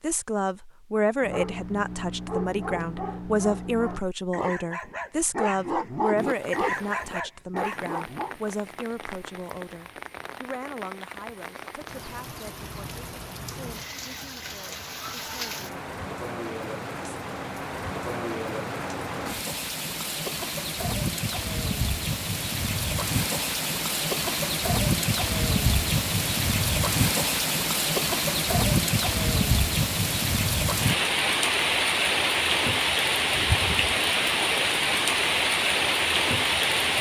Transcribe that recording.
This glove, wherever it had not touched the muddy ground, was of irreproachable odor. This glove, wherever it had not touched the muddy ground, was of irreproachable odor. He ran along the high road, took the path led before taking, and, reaching the forest,